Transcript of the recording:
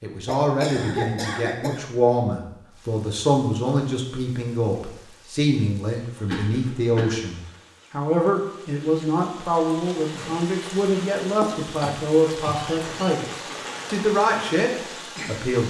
It was already beginning to get much warmer, though the sun was only just peeping up, seemingly from beneath the ocean. However, it was not probable that the convicts would have yet left the plateau of Prospect Heights. Did the right ship? Appealed